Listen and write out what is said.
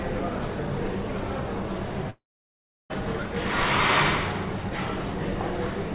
(no speech)